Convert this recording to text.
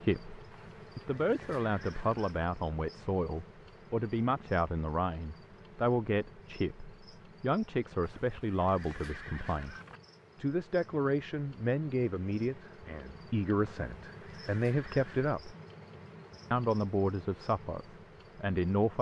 Tip: if the birds are allowed to puddle about on wet soil, or to be much out in the rain, they will get chip. Young chicks are especially liable to this complaint. To this declaration, men gave immediate and eager assent, and they have kept it up. Found on the borders of Suffolk and in Norfolk